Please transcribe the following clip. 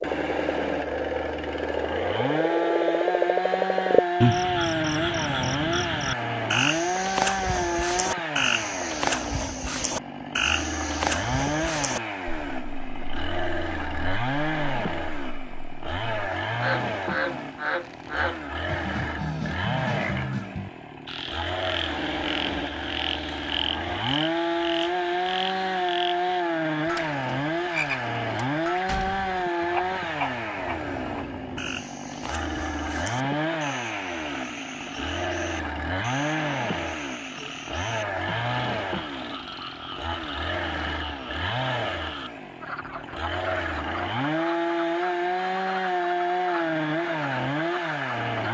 (no speech)